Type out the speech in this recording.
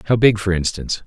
How big, for instance?